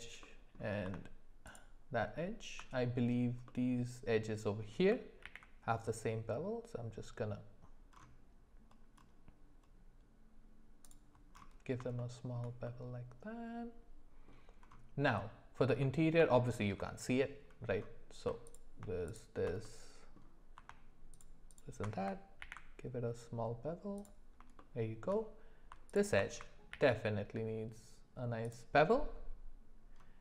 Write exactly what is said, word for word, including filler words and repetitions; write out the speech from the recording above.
and that edge. I believe these edges over here have the same bevel, so I'm just gonna give them a small bevel like that. Now for the interior, obviously you can't see it, right? So there's this, this and that. Give it a small bevel. There you go. This edge definitely needs a nice bevel.